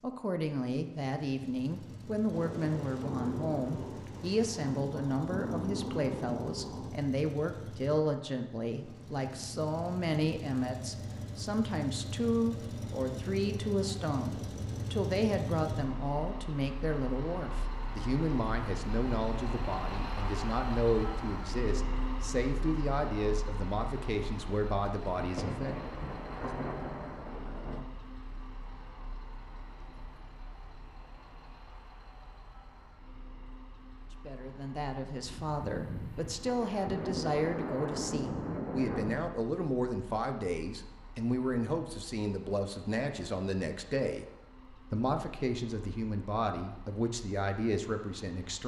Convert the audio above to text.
Accordingly, that evening, when the workmen were gone home, he assembled a number of his playfellows, and they worked diligently, like so many emmets, sometimes 2 or 3 to a stone, till they had brought them all to make their little wharf. The human mind has no knowledge of the body and does not know it to exist, save through the ideas of the modifications whereby the body is affected. Better than that of his father, but still had a desire to go to sea. We had been out a little more than 5 days, and we were in hopes of seeing the bluffs of Natchez on the next day. The modifications of the human body, of which the ideas represent extreme